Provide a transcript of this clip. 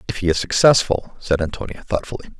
if he is successful, said Antonia thoughtfully.